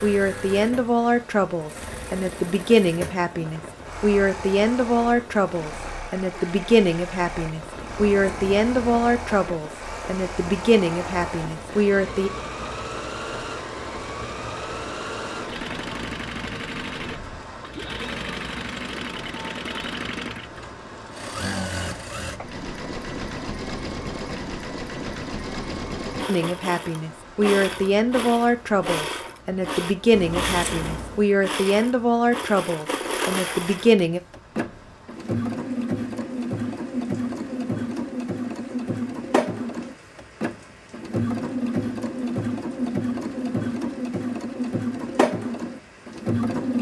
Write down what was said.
We are at the end of all our troubles, and at the beginning of happiness. We are at the end of all our troubles, and at the beginning of happiness. We are at the end of all our troubles, and at the beginning of happiness. We are at the beginning of happiness. We are at the end of all our troubles, and at the beginning of happiness. We are at the end of all our troubles, and at the beginning of